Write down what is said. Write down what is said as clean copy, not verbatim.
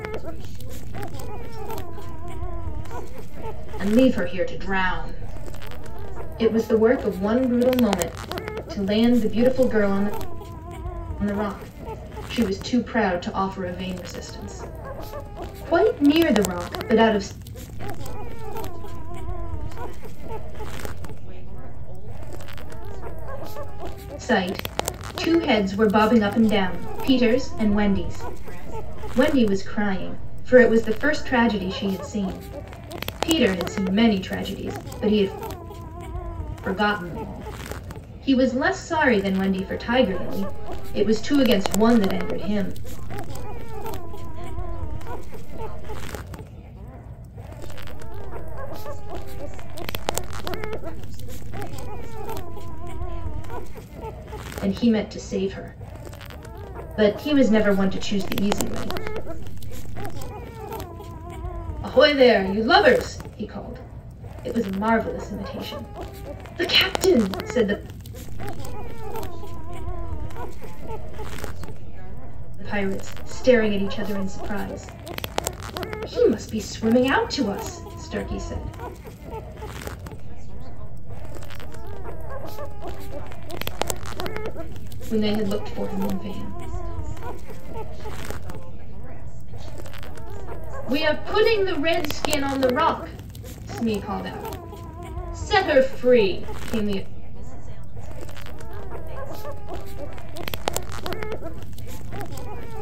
And leave her here to drown. It was the work of one brutal moment to land the beautiful girl on the rock. She was too proud to offer a vain resistance. Quite near the rock, but out of sight, two heads were bobbing up and down, Peter's and Wendy's. Wendy was crying, for it was the first tragedy she had seen. Peter had seen many tragedies, but he had forgotten them all. He was less sorry than Wendy for Tiger Lily. It was 2 against 1 that angered him. And he meant to save her. But he was never one to choose the easy way. "Ahoy there, you lubbers!" he called. It was a marvelous imitation. "The captain!" said the pirates, staring at each other in surprise. "He must be swimming out to us," Starkey said. When they had looked for him in vain. "We are putting the redskin on the rock," Smee called out. "Set her free," came the